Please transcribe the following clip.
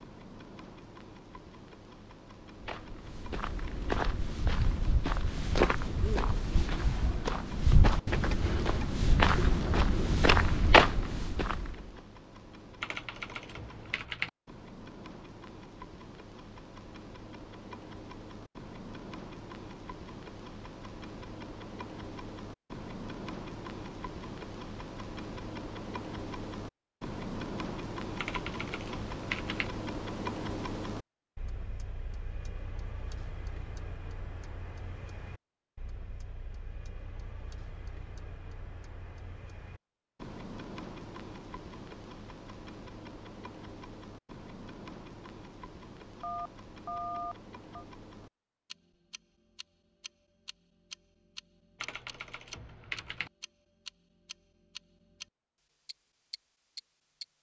(no speech)